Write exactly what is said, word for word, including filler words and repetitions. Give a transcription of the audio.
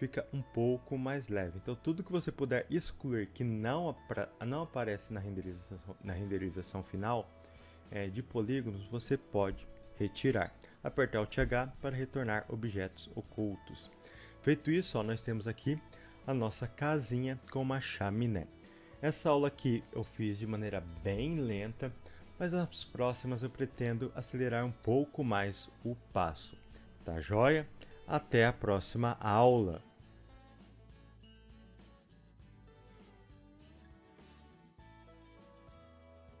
fica um pouco mais leve. Então tudo que você puder excluir que não, não aparece na renderização, na renderização final é, de polígonos, você pode retirar. Apertar Alt H para retornar objetos ocultos. Feito isso, ó, nós temos aqui a nossa casinha com uma chaminé. Essa aula aqui eu fiz de maneira bem lenta, mas nas próximas eu pretendo acelerar um pouco mais o passo. Tá joia? Até a próxima aula!